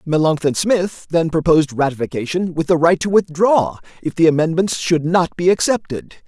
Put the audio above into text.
Melancthon Smith then proposed ratification with the right to withdraw if the amendments should not be accepted.